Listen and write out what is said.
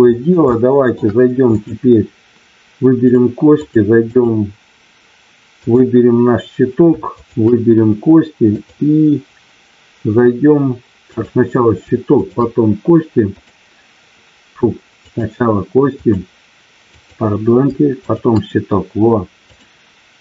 дело. Давайте зайдем теперь, выберем кости, зайдем, выберем наш щиток, выберем кости и зайдем, сначала щиток, потом кости, сначала кости, пардоньте, потом щиток. Вот.